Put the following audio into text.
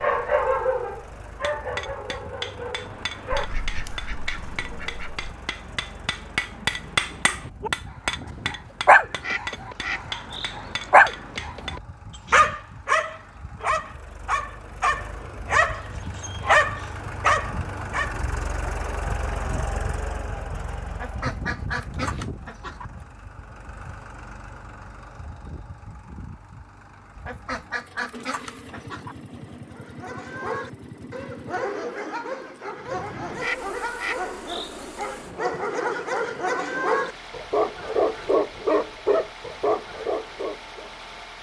(no speech)